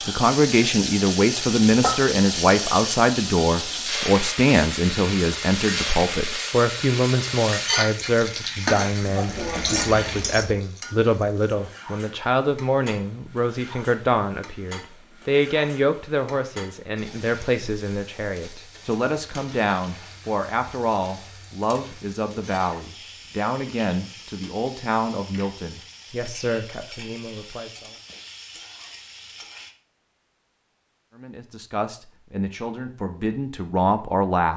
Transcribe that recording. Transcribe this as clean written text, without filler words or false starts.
The congregation either waits for the minister and his wife outside the door, or stands until he has entered the pulpit. For a few moments more I observed the dying man, whose life was ebbing little by little. When the child of morning, rosy-fingered Dawn, appeared, they again yoked their horses and their places in their chariot. So let us come down, for after all, love is of the valley, down again to the old town of Milton. Yes, sir, Captain Nemo replied solemnly. The sermon is discussed, and the children forbidden to romp or laugh.